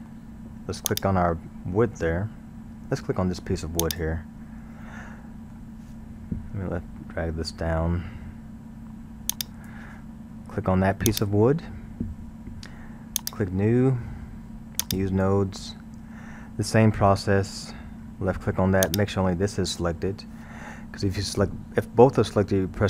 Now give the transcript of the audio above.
Let's click on our wood there. Let's click on this piece of wood here. Let's drag this down. Click on that piece of wood. Click new. Use nodes. The same process. Left click on that. Make sure only this is selected. Because if both are selected, you press